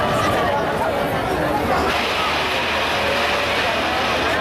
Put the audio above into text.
(no speech)